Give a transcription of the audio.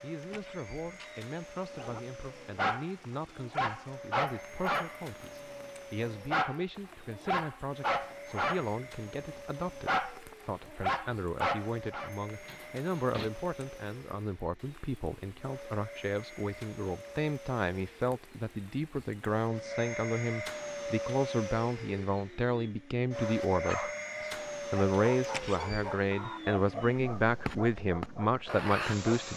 He is Minister of War, a man trusted by the Emperor, and I need not concern myself about his personal qualities. He has been commissioned to consider my project, so he alone can get it adopted, thought Prince Andrew as he waited among a number of important and unimportant people in Count Arakcheyev's waiting room. At the same time, he felt that the deeper the ground sank under him, the closer bound he involuntarily became to the order, and then raised to a higher grade, and was bringing back with him much that might conduce to